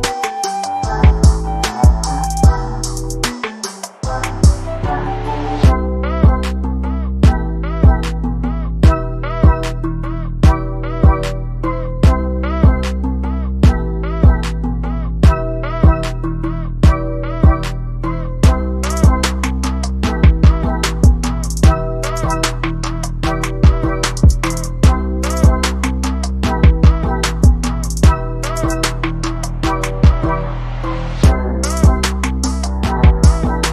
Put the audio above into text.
(no speech)